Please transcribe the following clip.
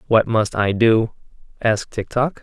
What must I do? Asked TikTok.